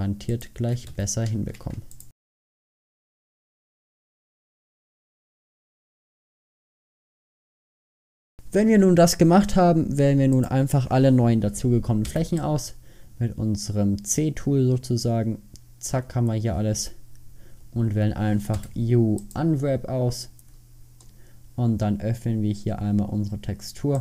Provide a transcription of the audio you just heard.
garantiert gleich besser hinbekommen. Wenn wir nun das gemacht haben, wählen wir nun einfach alle neuen dazugekommenen Flächen aus. Mit unserem C-Tool sozusagen. Zack, haben wir hier alles. Und wählen einfach U Unwrap aus. Und dann öffnen wir hier einmal unsere Textur.